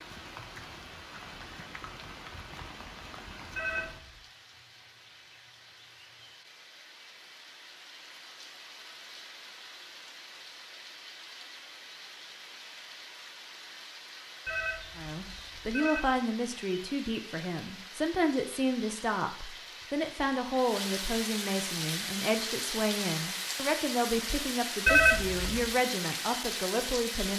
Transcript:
But he will find the mystery too deep for him. Sometimes it seemed to stop. Then it found a hole in the opposing masonry and edged its way in. I reckon they'll be picking up the bits of you and your regiment off the Gallipoli Peninsula.